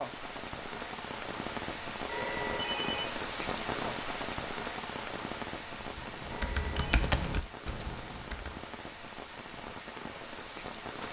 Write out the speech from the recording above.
(no speech)